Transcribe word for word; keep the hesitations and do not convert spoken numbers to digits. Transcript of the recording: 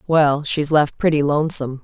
Well, she's left pretty lonesome.